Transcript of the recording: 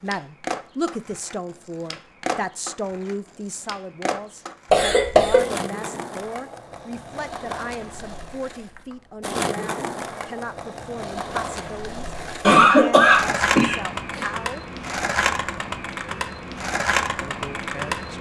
Madam, look at this stone floor, that stone roof, these solid walls, that marble massive door. Reflect that I am some 40 feet underground, cannot perform impossibilities. And ask yourself, how?